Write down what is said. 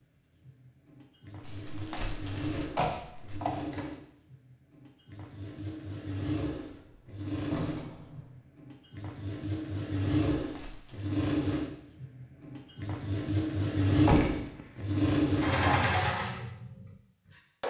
(no speech)